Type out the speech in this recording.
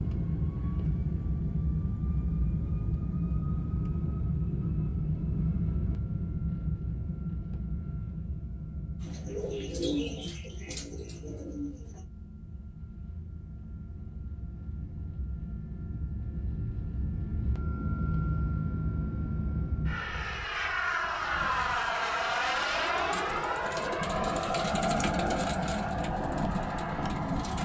(no speech)